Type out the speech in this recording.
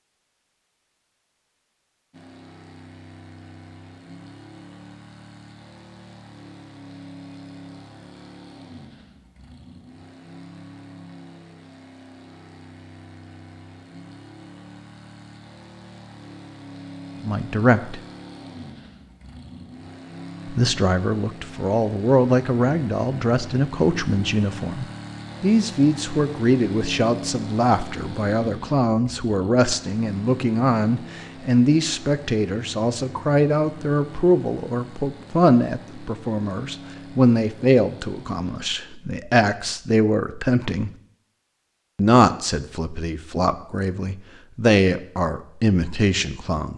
Might direct. This driver looked for all the world like a rag doll dressed in a coachman's uniform. These feats were greeted with shouts of laughter by other clowns who were resting and looking on, and these spectators also cried out their approval or poked fun at the performers when they failed to accomplish the acts they were attempting. "Not," said Flippity Flop gravely. "They are imitation clowns.